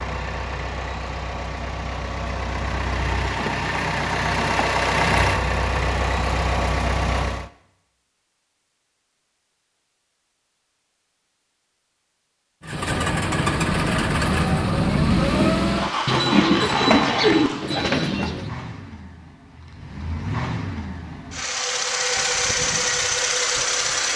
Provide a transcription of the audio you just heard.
(no speech)